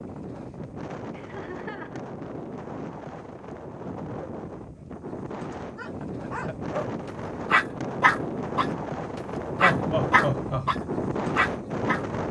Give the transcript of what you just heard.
(no speech)